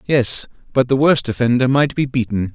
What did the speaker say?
Yes, but the worst offender might be beaten.